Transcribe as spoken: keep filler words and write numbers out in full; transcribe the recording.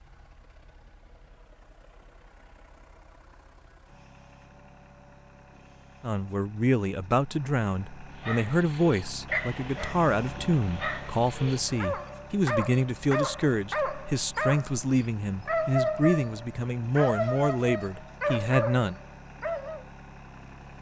Were really about to drown when they heard a voice, like a guitar out of tune, call from the sea. He was beginning to feel discouraged. His strength was leaving him, and his breathing was becoming more and more labored. He had none.